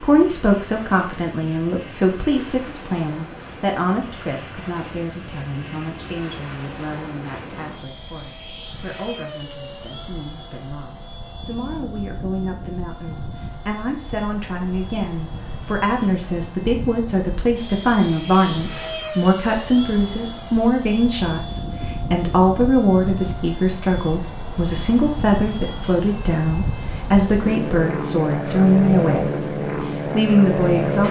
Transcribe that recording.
Corny spoke so confidently and looked so pleased with his plan that honest Chris could not bear to tell him how much danger he would run in that pathless forest, where older hunters than he had been lost. "Tomorrow we are going up the mountain, and I'm set on trying again, for Abner says the big woods are the place to find the varmint. More cuts and bruises, more vain shots, and all the reward of his eager struggles was a single feather that floated down as the great bird soared serenely away, leaving the boy exhausted